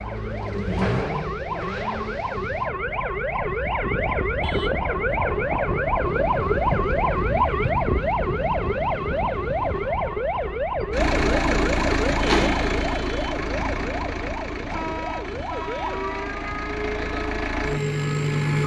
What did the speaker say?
(no speech)